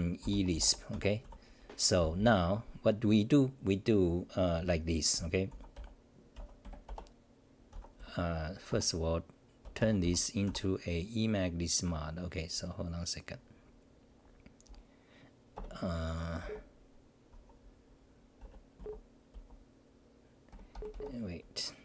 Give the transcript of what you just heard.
eLisp. Okay, so now what do? We do like this. Okay, first of all, turn this into a Emacs list mod. Okay, so hold on a second. Wait.